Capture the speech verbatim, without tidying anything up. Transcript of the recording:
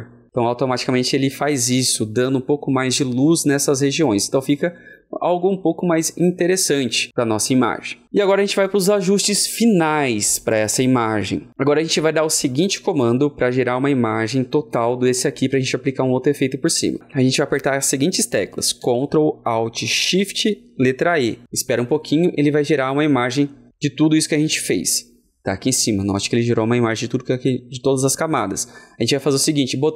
Então, automaticamente ele faz isso, dando um pouco mais de luz nessas regiões. Então, fica algo um pouco mais interessante para a nossa imagem. E agora a gente vai para os ajustes finais para essa imagem. Agora a gente vai dar o seguinte comando para gerar uma imagem total desse aqui, para a gente aplicar um outro efeito por cima. A gente vai apertar as seguintes teclas, control alt shift, letra E. Espera um pouquinho, ele vai gerar uma imagem de tudo isso que a gente fez. Tá aqui em cima, note que ele gerou uma imagem de tudo que aqui, de todas as camadas. A gente vai fazer o seguinte,